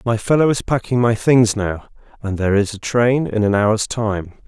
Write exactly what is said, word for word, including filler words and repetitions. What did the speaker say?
My fellow is packing my things now, and there is a train in an hour's time.